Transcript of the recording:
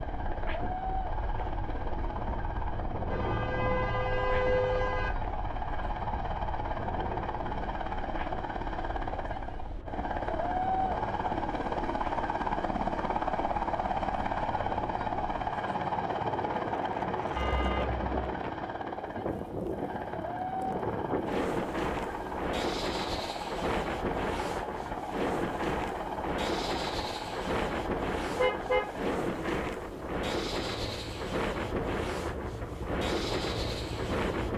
(no speech)